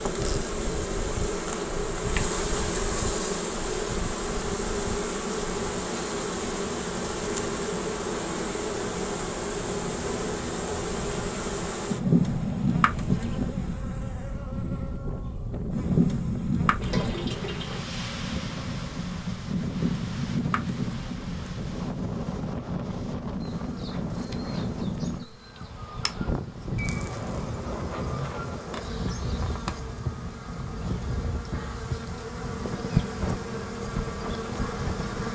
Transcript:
(no speech)